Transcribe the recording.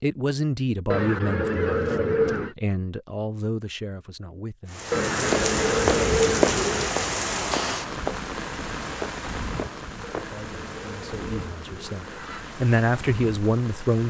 It was indeed a body of men from Wallingford, and although the sheriff was not with them, and that after he has won the throne